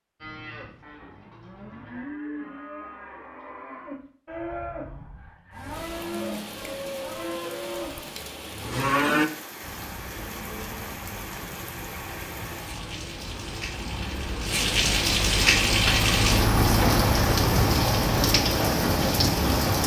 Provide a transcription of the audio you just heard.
(no speech)